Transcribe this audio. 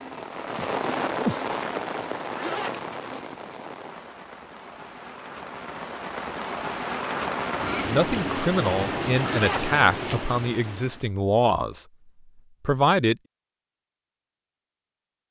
Nothing criminal in an attack upon the existing laws, provided